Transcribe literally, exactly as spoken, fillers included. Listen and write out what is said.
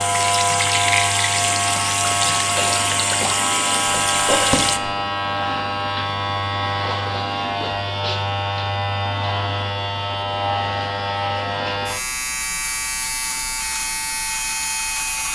(no speech)